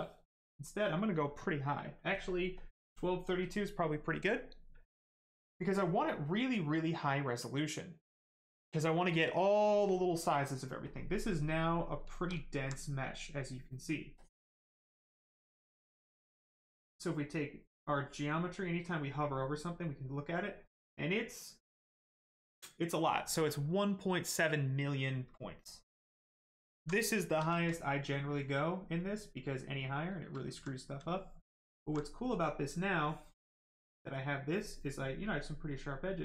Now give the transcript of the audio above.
Instead, I'm going to go pretty high. Actually, 1232 is probably pretty good because I want it really, really high resolution because I want to get all the little sizes of everything. This is now a pretty dense mesh, as you can see. So if we take our geometry, anytime we hover over something, we can look at it, and it's a lot. So it's 1.7 million points. This is the highest I generally go in this because any higher and it really screws stuff up. But what's cool about this now that I have this is I have some pretty sharp edges.